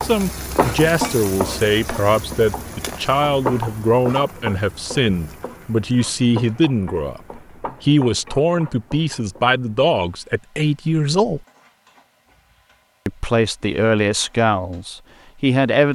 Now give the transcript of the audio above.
Some jester will say perhaps that the child would have grown up and have sinned, but you see he didn't grow up. He was torn to pieces by the dogs at 8 years old. He placed the earliest skulls. He had